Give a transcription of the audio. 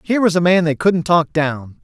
Here was a man they couldn't talk down.